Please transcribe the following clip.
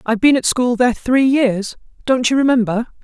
I've been at school there 3 years. Don't you remember?